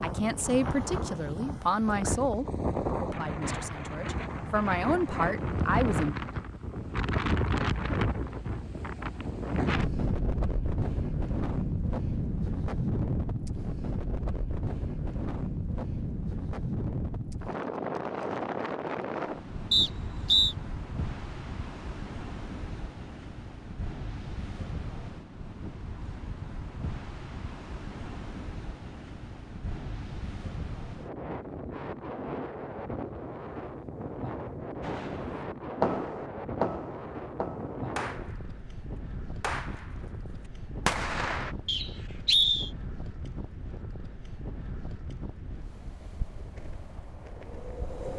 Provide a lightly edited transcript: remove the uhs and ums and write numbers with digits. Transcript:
"I can't say particularly, upon my soul," replied Mr. St. George. "For my own part, I was in..."